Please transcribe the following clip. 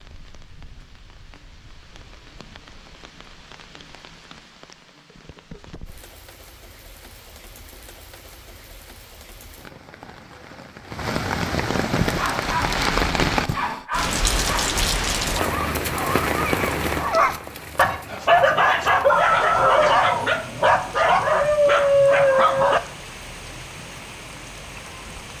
(no speech)